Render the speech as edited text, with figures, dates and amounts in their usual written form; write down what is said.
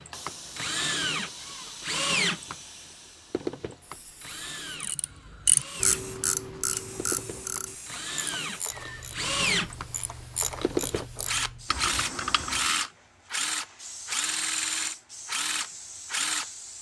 (no speech)